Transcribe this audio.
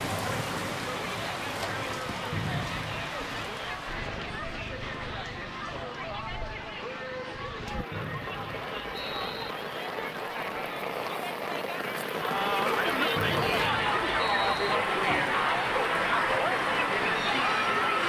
(no speech)